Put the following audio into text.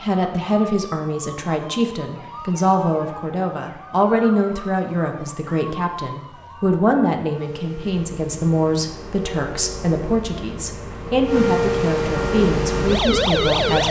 had at the head of his armies a tried chieftain, Gonzalvo of Cordova, already known throughout Europe as the Great Captain, who had won that name in campaigns against the Moors, the Turks, and the Portuguese, and who had the character of being as free from scruple as